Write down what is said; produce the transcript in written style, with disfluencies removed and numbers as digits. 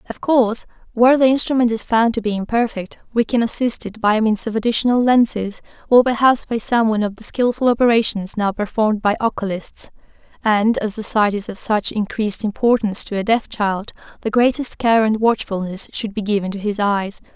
Of course, where the instrument is found to be imperfect, we can assist it by means of additional lenses or perhaps by some of the skillful operations now performed by oculists. And, as the sight is of such increased importance to a deaf child, the greatest care and watchfulness should be given to his eyes.